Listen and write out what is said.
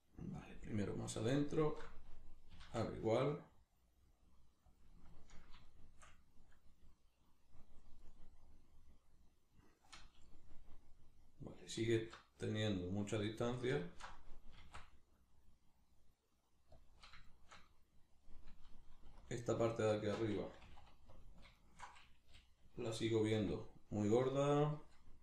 Vale, primero más adentro, hago igual. Vale, sigue teniendo mucha distancia. Esta parte de aquí arriba la sigo viendo muy gorda.